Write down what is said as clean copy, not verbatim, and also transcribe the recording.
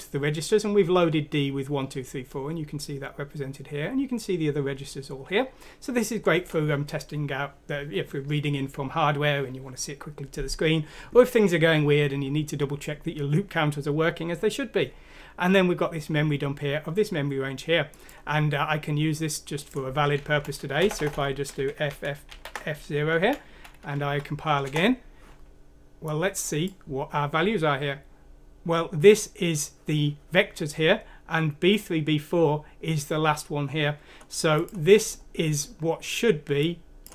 to the registers, and we've loaded D with 1, 2, 3, 4, and you can see that represented here, and you can see the other registers all here. So this is great for testing out if we're reading in from hardware and you want to see it quickly to the screen, or if things are going weird and you need to double check that your loop counters are working as they should be. And then we've got this memory dump here of this memory range here, and I can use this just for a valid purpose today. So if I just do F0 here and I compile again, well, let's see what our values are here. Well, this is the vectors here, and B3, B4 is the last one here. So this is what should be